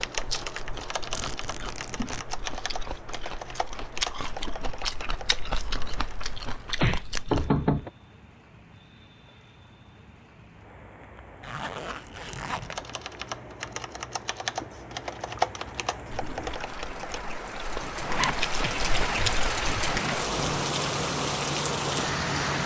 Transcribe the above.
(no speech)